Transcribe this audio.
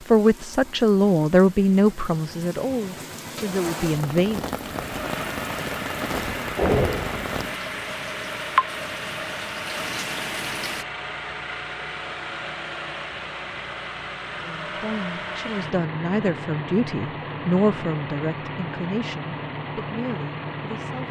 For with such a law there would be no promises at all, since it would be in vain. Action was done neither from duty nor from direct inclination, but merely with a